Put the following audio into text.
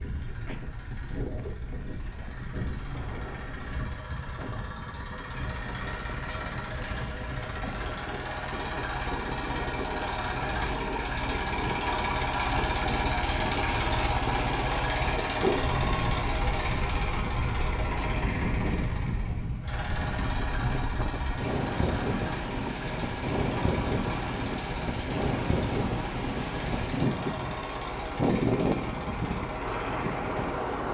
(no speech)